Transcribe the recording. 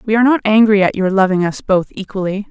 We are not angry at your loving us both equally.